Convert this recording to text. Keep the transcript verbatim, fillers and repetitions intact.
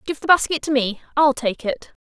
Give the basket to me. I'll take it.